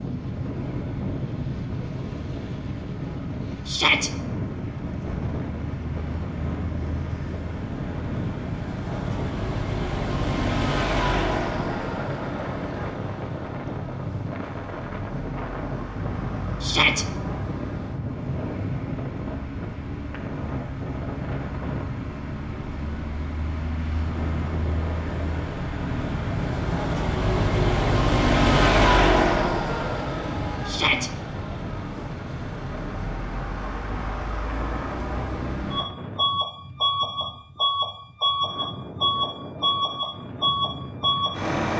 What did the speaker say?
Shit! Shit! Shit!